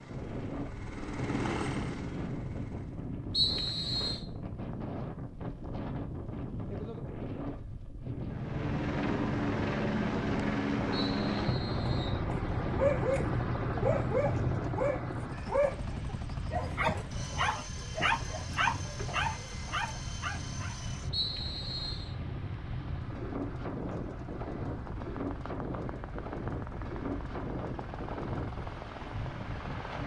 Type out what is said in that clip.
(no speech)